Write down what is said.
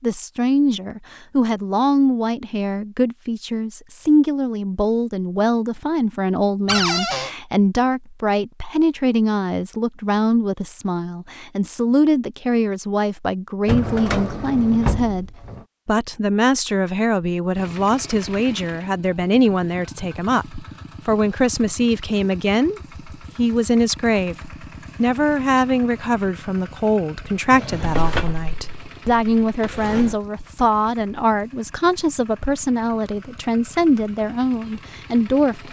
The stranger, who had long white hair, good features, singularly bold and well defined for an old man, and dark, bright, penetrating eyes, looked round with a smile, and saluted the carrier's wife by gravely inclining his head. But the master of Harrowby would have lost his wager had there been anyone there to take him up, for when Christmas Eve came again, he was in his grave, never having recovered from the cold contracted that awful night. Zagging with her friends over thought and art, was conscious of a personality that transcended their own and dwarfed